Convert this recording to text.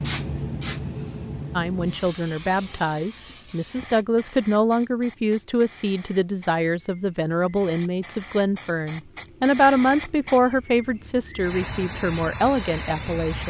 When children are baptized, Mrs. Douglas could no longer refuse to accede to the desires of the venerable inmates of Glenfern, and about a month before her favored sister received her more elegant appellation,